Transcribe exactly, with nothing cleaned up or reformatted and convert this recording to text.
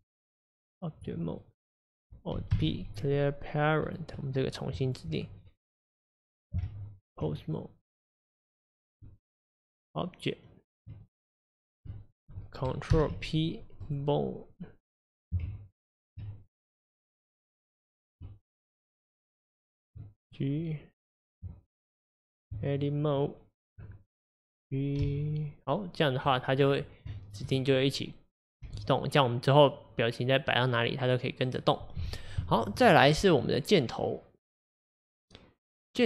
optimal or b clear parent， 我们这个重新指定 post mode object control p bone。 G edit mode G 好，这样的话它就会指定就会一起移动，这样我们之后表情再摆到哪里，它都可以跟着动。好，再来是我们的箭头。